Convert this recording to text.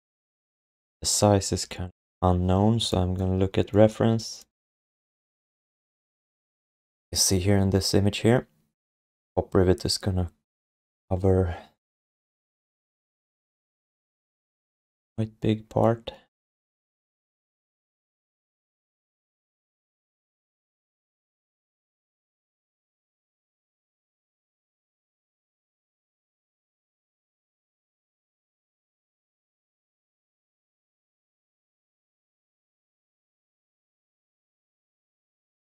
The size is kind of unknown, so I'm going to look at reference. You see here in this image here, Top Rivet is going to cover quite big part.